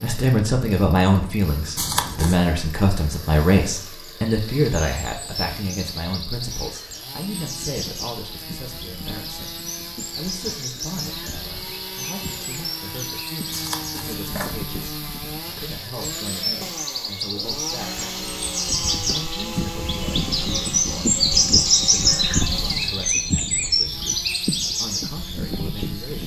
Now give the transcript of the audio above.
I stammered something about my own feelings, the manners and customs of my race, and the fear that I had of acting against my own principles. I need not say that all this was excessively embarrassing. I was certainly fond of Bella. I hadn't too much for her perfume. It was contagious. I could not help joining her, and so we both sat happily. How reasonable you are to be informed. On the contrary, you were making very